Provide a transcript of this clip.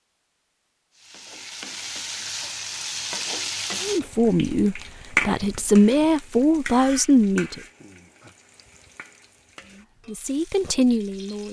I inform you that it's a mere 4,000 meters. The sea continually lords